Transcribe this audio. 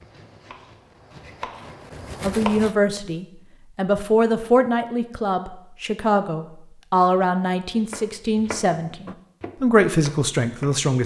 of the university and before the Fortnightly Club, Chicago, all around 1916-17. And great physical strength, the strongest